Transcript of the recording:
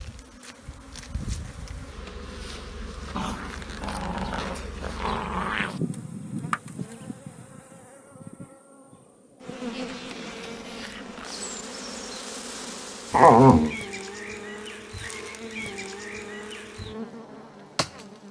(no speech)